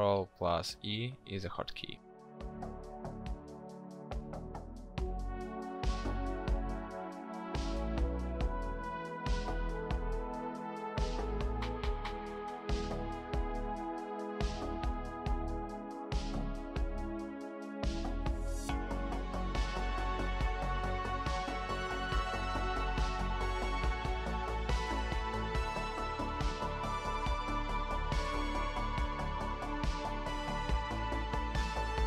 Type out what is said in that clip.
Control plus E is a hotkey.